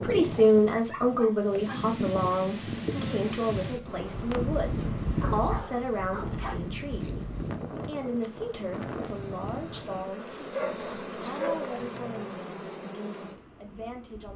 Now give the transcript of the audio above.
Pretty soon, as Uncle Wiggily hopped along, he came to a little place in the woods, all set around with pine trees. And in the center was a large ball of sequins, all ready for a man who could gain an advantage on